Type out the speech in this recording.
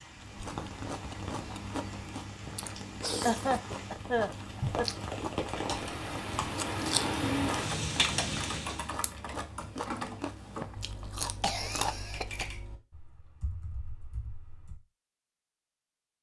(no speech)